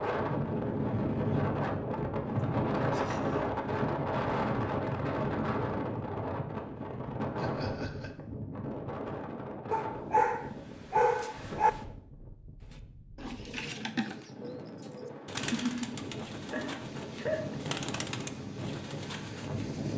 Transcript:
(no speech)